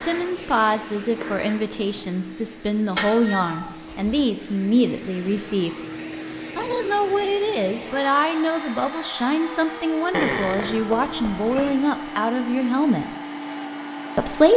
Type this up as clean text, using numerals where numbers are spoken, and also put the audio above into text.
Timmons paused as if for invitations to spin the whole yarn, and these he immediately received. I don't know what it is, but I know the bubbles shine something wonderful as you watch them boiling up out of your helmet.